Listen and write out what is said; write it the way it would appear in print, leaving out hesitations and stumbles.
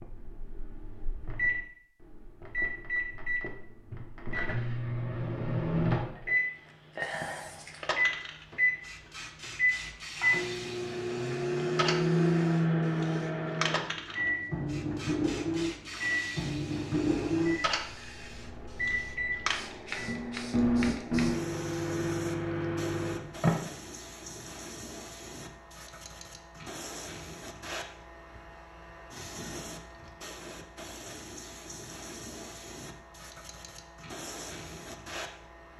(no speech)